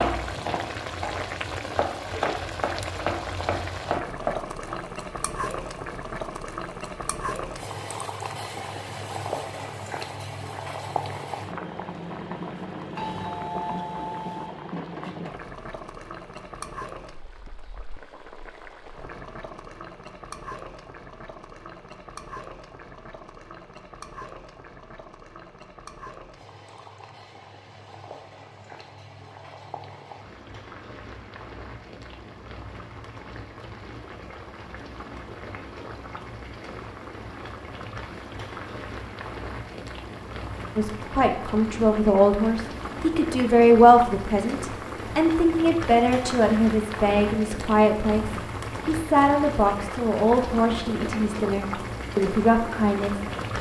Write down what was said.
Was quite comfortable with the old horse. He could do very well for the present, and thinking it better to let him have his bag in his quiet place, he sat on the box till the old horse had eaten his dinner. With rough kindness,